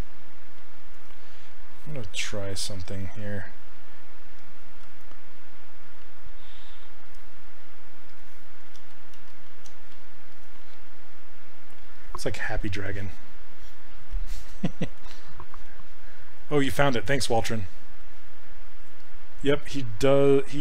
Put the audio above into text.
I'm going to try something here. It's like Happy Dragon. Oh, you found it. Thanks, Waltron. Yep, he does.